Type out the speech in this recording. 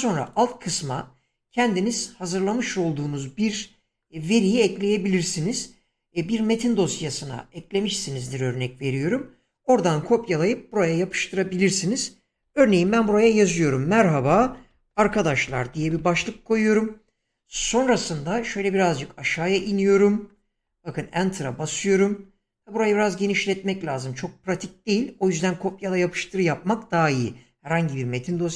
sonra alt kısma kendiniz hazırlamış olduğunuz bir veriyi ekleyebilirsiniz. Bir metin dosyasına eklemişsinizdir, örnek veriyorum. Oradan kopyalayıp buraya yapıştırabilirsiniz. Örneğin ben buraya yazıyorum. Merhaba arkadaşlar diye bir başlık koyuyorum. Sonrasında şöyle birazcık aşağıya iniyorum. Bakın Enter'a basıyorum. Burayı biraz genişletmek lazım. Çok pratik değil. O yüzden kopyala yapıştır yapmak daha iyi. Herhangi bir metin dosyası